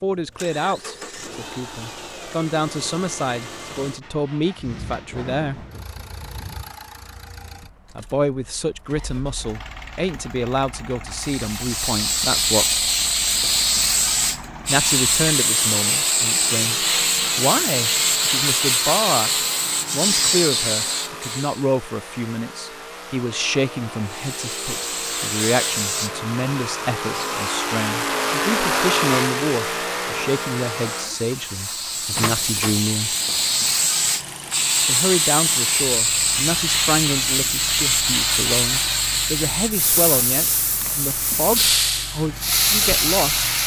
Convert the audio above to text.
Ford has cleared out, said Cooper. Gone down to Summerside to go into Torb Meeking's factory there. A boy with such grit and muscle ain't to be allowed to go to seed on Blue Point, that's what. Natty returned at this moment and exclaimed, "Why? It is Mr. Barr." Once clear of her, he could not row for a few minutes. He was shaking from head to foot as a reaction from tremendous effort and strain. The group of fishermen on the wharf were shaking their heads sagely as Natty drew near. They hurried down to the shore, and Natty sprang into the little skiff used for rowing. "There's a heavy swell on yet, and the fog? Oh, if you get lost,